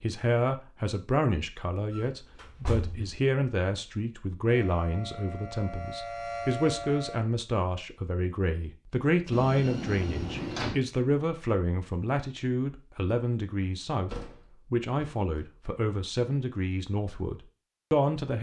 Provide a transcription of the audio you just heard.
His hair has a brownish colour yet, but is here and there streaked with grey lines over the temples. His whiskers and moustache are very grey. The great line of drainage is the river flowing from latitude 11 degrees south, which I followed for over 7 degrees northward. On to the